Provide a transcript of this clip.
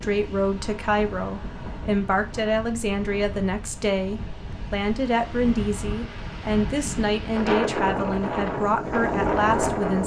straight road to Cairo, embarked at Alexandria the next day, landed at Brindisi, and this night and day traveling had brought her at last within